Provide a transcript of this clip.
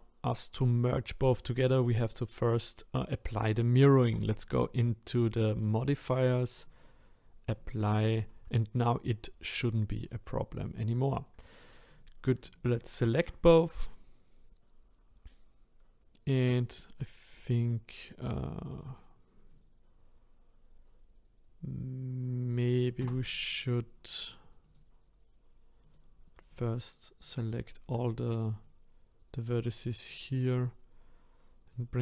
us to merge both together, we have to first apply the mirroring. Let's go into the modifiers, apply, and now it shouldn't be a problem anymore. Good, let's select both. And I think maybe we should first select all the vertices here and bring